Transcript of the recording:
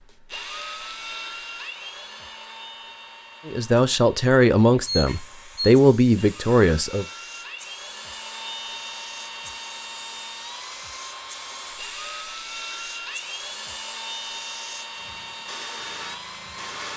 As thou shalt tarry amongst them, they will be victorious over.